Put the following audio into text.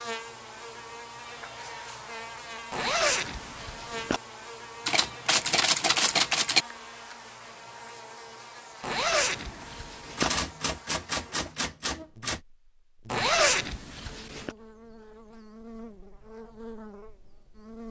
(no speech)